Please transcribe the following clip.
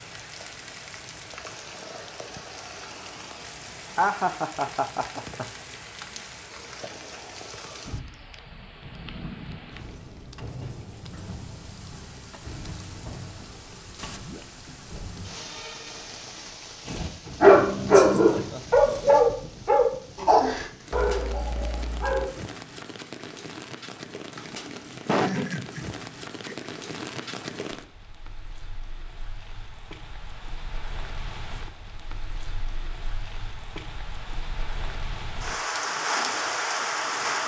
(no speech)